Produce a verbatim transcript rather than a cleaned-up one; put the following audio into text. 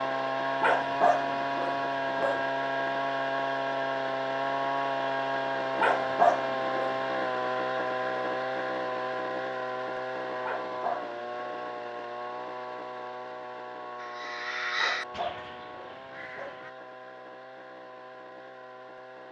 (no speech)